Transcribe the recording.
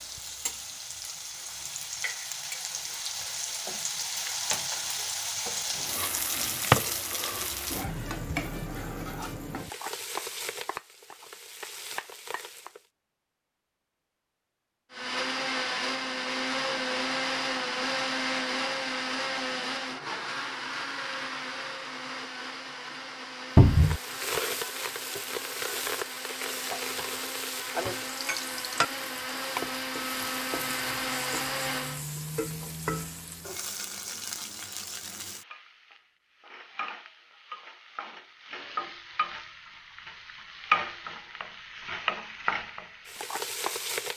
(no speech)